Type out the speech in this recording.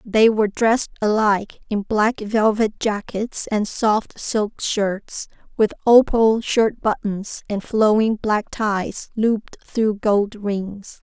They were dressed alike in black velvet jackets and soft silk shirts, with opal shirt buttons and flowing black ties looped through gold rings.